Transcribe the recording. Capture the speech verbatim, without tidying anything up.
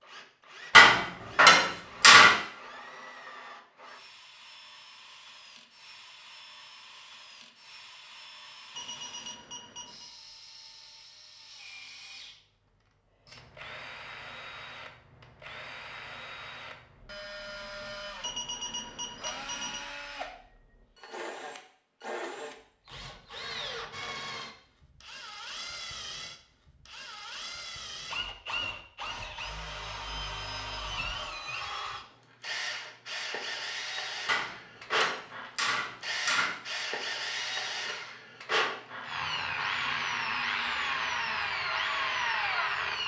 (no speech)